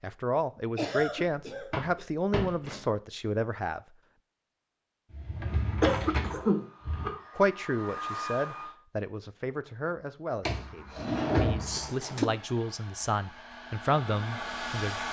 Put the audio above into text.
After all, it was a great chance, perhaps the only one of the sort that she would ever have. Quite true what she said, that it was a favor to her as well as to Kate. Trees glistened like jewels in the sun. In front of them, in the